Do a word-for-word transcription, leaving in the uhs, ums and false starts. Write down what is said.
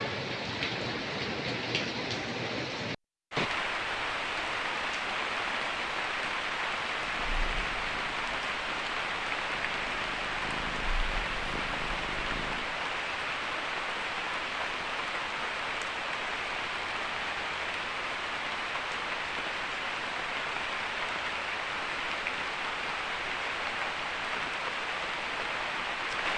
(no speech)